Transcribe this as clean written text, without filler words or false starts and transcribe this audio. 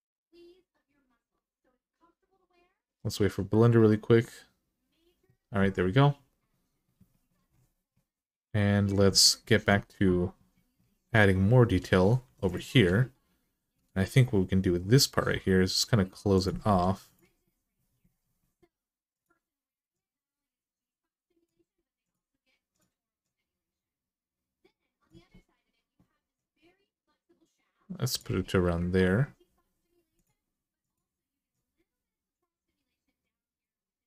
Let's wait for Blender really quick. All right, there we go. And let's get back to adding more detail over here. And I think what we can do with this part right here is just kind of close it off. Let's put it to around there.